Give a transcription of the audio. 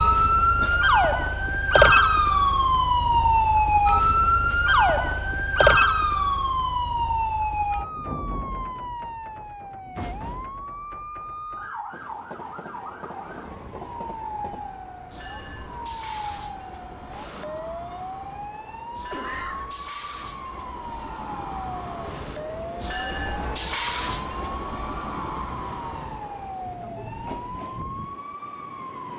(no speech)